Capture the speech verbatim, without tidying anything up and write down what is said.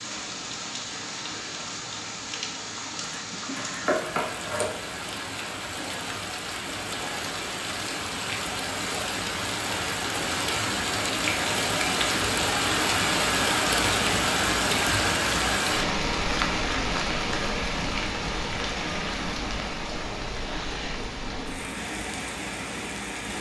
(no speech)